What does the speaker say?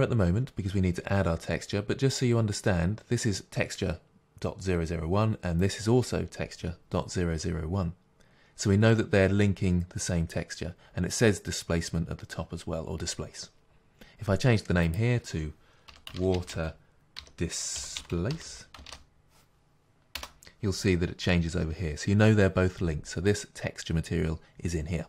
at the moment because we need to add our texture, but just so you understand, this is texture.001 and this is also texture.001. So we know that they're linking the same texture, and it says displacement at the top as well, or displace. If I change the name here to water displace, you'll see that it changes over here. So you know they're both linked. So this texture material is in here.